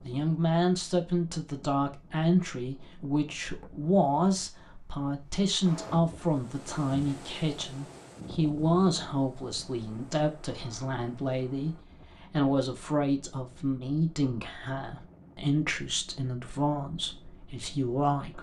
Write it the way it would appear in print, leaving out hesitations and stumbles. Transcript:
The young man stepped into the dark entry, which was partitioned off from the tiny kitchen. He was hopelessly in debt to his landlady, and was afraid of meeting her. Interest in advance, if you like.